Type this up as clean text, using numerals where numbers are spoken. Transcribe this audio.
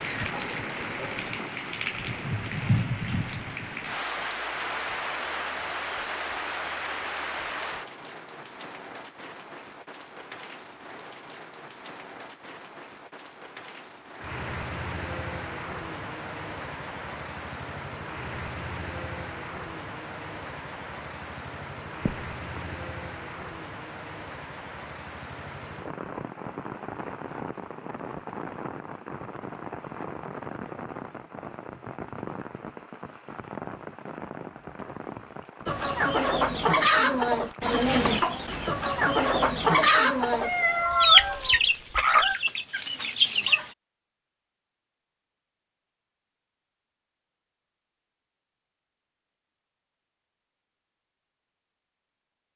(no speech)